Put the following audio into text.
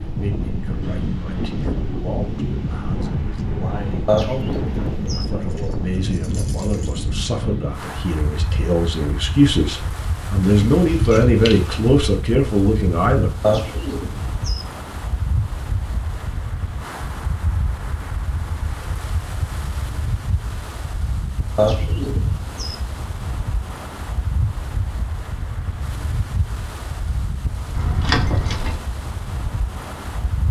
Mitten im Rhein-Main walking out with lying I thought it was amazing, and my mother must have suffered after hearing his tales and excuses. And there's no need for any very close or careful looking either.